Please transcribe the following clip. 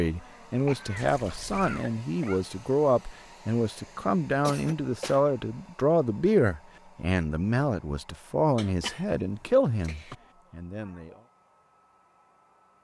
and was to have a son, and he was to grow up and was to come down into the cellar to draw the beer, and the mallet was to fall on his head and kill him. And then they